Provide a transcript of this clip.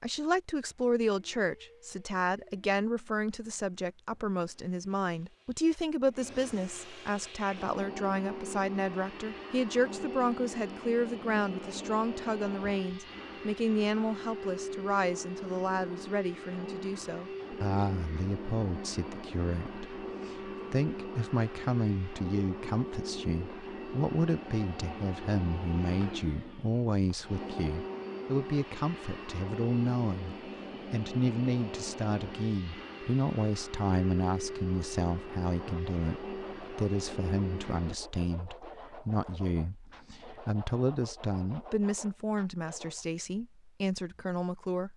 "I should like to explore the old church," said Tad, again referring to the subject uppermost in his mind. "What do you think about this business?" asked Tad Butler, drawing up beside Ned Rector. He had jerked the bronco's head clear of the ground with a strong tug on the reins, making the animal helpless to rise until the lad was ready for him to do so. "Ah, Leopold," said the curate, "think if my coming to you comforts you, what would it be to have him who made you always with you? It would be a comfort to have it all known, and to never need to start again. Do not waste time in asking yourself how he can do it. That is for him to understand, not you, until it is done." "Been misinformed, Master Stacy," answered Colonel McClure.